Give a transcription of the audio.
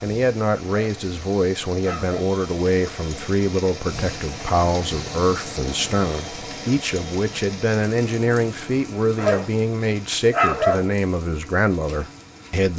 And he had not raised his voice when he had been ordered away from 3 little protective piles of earth and stone, each of which had been an engineering feat worthy of being made sacred to the name of his grandmother.